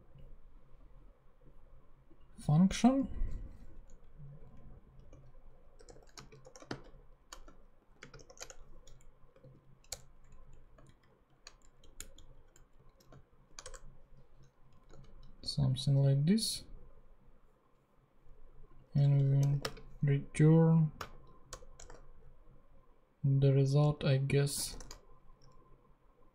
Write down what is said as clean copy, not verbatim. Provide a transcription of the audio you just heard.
function. Something like this, and we return the result, I guess.